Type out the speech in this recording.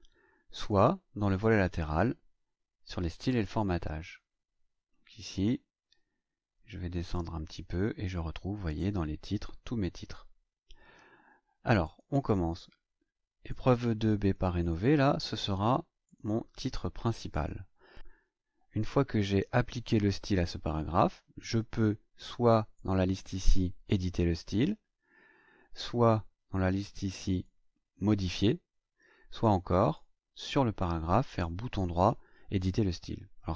soit dans le volet latéral sur les styles et le formatage. Donc ici, je vais descendre un petit peu et je retrouve, vous voyez, dans les titres, tous mes titres. Alors, on commence. Épreuve 2B par rénové, là, ce sera mon titre principal. Une fois que j'ai appliqué le style à ce paragraphe, je peux soit dans la liste ici éditer le style, soit dans la liste ici modifier, soit encore sur le paragraphe faire bouton droit éditer le style. Alors